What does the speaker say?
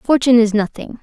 Fortune is nothing.